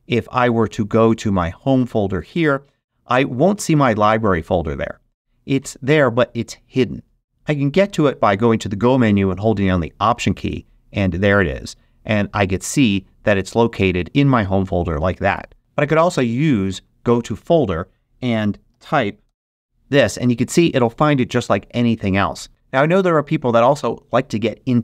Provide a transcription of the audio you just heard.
if I were to go to my home folder here, I won't see my library folder there. It's there, but it's hidden. I can get to it by going to the Go menu and holding down the Option key, and there it is. And I could see that it's located in my home folder like that. But I could also use Go to Folder and type this, and you can see it'll find it just like anything else. Now I know there are people that also like to get into